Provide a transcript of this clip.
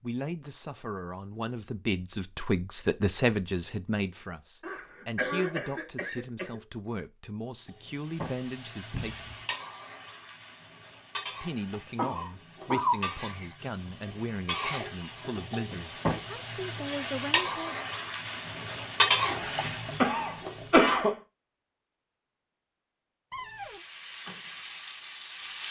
We laid the sufferer on one of the beds of twigs that the savages had made for us, and here the doctor set himself to work to more securely bandage his patient. Penny looking on, resting upon his gun and wearing a countenance full of misery. I think there is a raincoat.